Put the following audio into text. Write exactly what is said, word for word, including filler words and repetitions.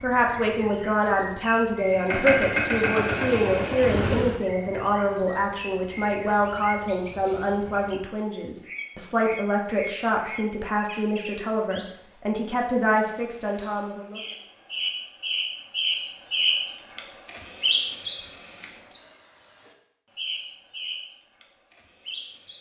Perhaps Wakem was gone out of town today on purpose to avoid seeing or hearing anything of an honorable action which might well cause him some unpleasant twinges. A slight electric shock seemed to pass through Mister Tulliver, and he kept his eyes fixed on Tom with a look.